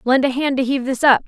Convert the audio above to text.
Lend a hand to heave this up.